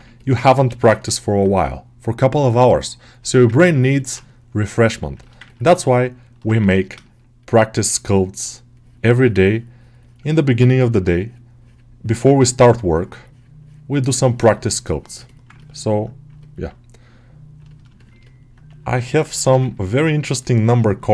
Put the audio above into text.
you haven't practiced for a while, for a couple of hours, so your brain needs refreshment. That's why we make practice sculpts every day. In the beginning of the day, before we start work, we do some practice sculpts. So yeah, I have some very interesting number cards